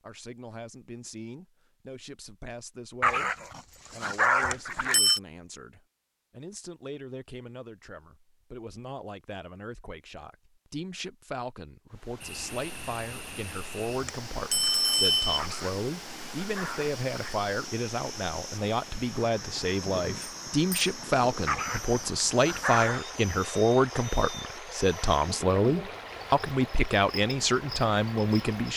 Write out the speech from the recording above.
Our signal hasn't been seen. No ships have passed this way. And our wireless appeal isn't answered. An instant later, there came another tremor, but it was not like that of an earthquake shock. Steamship Falcon reports a slight fire in her forward compartment, said Tom slowly. Even if they have had a fire, it is out now, and they ought to be glad to save life. Steamship Falcon reports a slight fire in her forward compartment, said Tom slowly. How can we pick out any certain time when we can be